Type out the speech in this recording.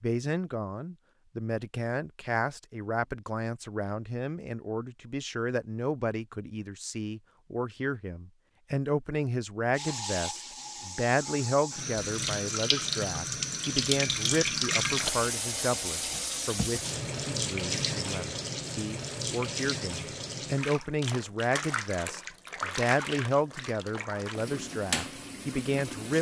Bazin gone, the mendicant cast a rapid glance around him in order to be sure that nobody could either see or hear him, and opening his ragged vest, badly held together by a leather strap, he began to rip the upper part of his doublet, from which he drew a letter, see or hear him, and opening his ragged vest, badly held together by a leather strap, he began to rip